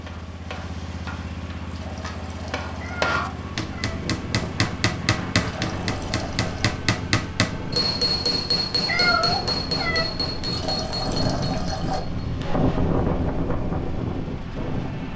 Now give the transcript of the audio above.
(no speech)